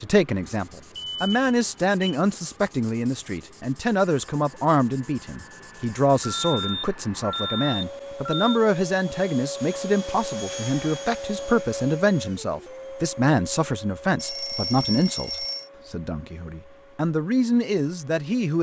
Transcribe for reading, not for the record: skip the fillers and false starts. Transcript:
To take an example, a man is standing unsuspectingly in the street, and 10 others come up armed and beat him. He draws his sword and quits himself like a man, but the number of his antagonists makes it impossible for him to effect his purpose and avenge himself. "This man suffers an offense, but not an insult," said Don Quixote, "and the reason is that he who